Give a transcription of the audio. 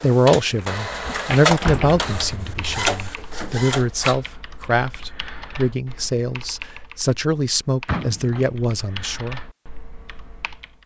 They were all shivering, and everything about them seemed to be shivering. The river itself, craft, rigging, sails, such early smoke as there yet was on the shore.